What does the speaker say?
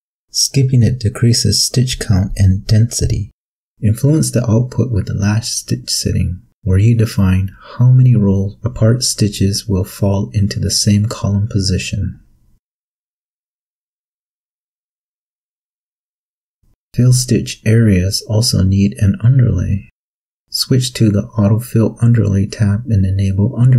Skipping it decreases stitch count and density. Influence the output with the last stitch setting, where you define how many rows apart stitches will fall into the same column position. Fill stitch areas also need an underlay. Switch to the Autofill Underlay tab and enable underlay.